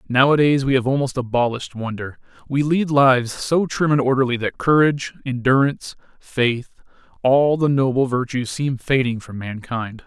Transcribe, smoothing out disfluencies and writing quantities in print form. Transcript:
Nowadays, we have almost abolished wonder. We lead lives so trim and orderly that courage, endurance, faith, all the noble virtues seem fading from mankind.